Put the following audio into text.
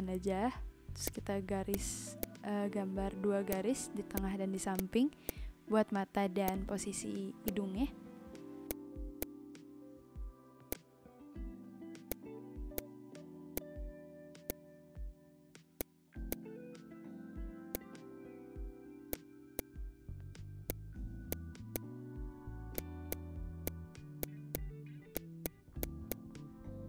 aja. Terus kita garis gambar 2 garis di tengah dan di samping buat mata dan posisi hidungnya.